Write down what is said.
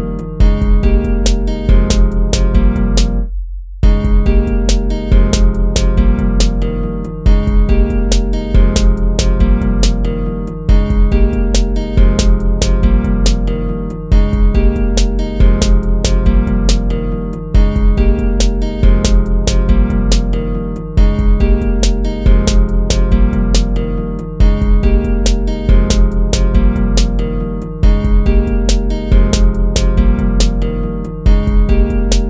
(no speech)